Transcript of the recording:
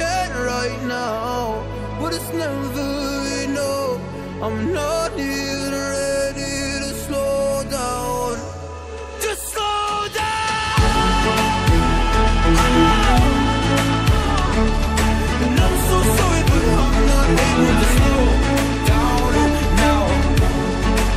right now, but it's never enough. I'm not even ready to slow down. Just slow down. And I'm so sorry, but I'm not able to slow down now.